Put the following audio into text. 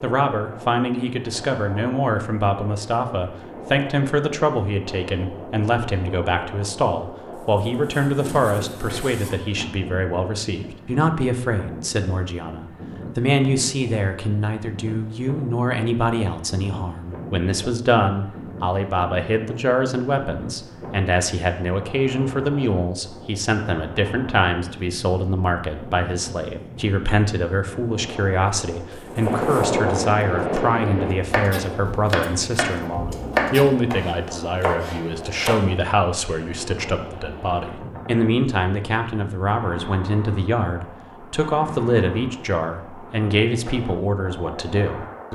The robber, finding he could discover no more from Baba Mustapha, thanked him for the trouble he had taken and left him to go back to his stall, while he returned to the forest, persuaded that he should be very well received. "Do not be afraid," said Morgiana. "The man you see there can neither do you nor anybody else any harm." When this was done, Ali Baba hid the jars and weapons, and as he had no occasion for the mules, he sent them at different times to be sold in the market by his slave. She repented of her foolish curiosity and cursed her desire of prying into the affairs of her brother and sister-in-law. "The only thing I desire of you is to show me the house where you stitched up the dead body." In the meantime, the captain of the robbers went into the yard, took off the lid of each jar, and gave his people orders what to do.